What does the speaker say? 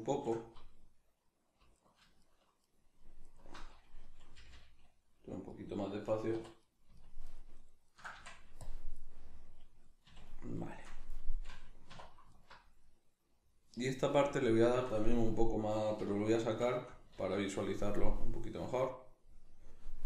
poco. Un poquito más despacio. Vale. Y esta parte le voy a dar también un poco más, pero lo voy a sacar para visualizarlo un poquito mejor.